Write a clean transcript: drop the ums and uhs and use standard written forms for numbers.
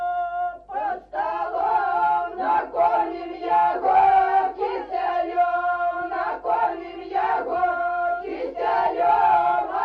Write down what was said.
(no speech)